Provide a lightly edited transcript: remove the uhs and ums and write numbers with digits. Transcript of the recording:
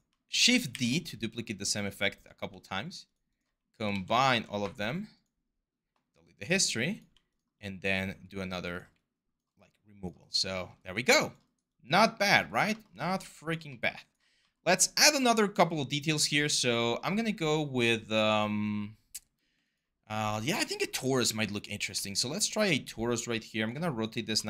Shift D to duplicate the same effect a couple times. Combine all of them. Delete the history. And then do another like removal. So there we go. Not bad, right? Not freaking bad. Let's add another couple of details here. So I'm going to go with, yeah, I think a torus might look interesting. So let's try a torus right here. I'm going to rotate this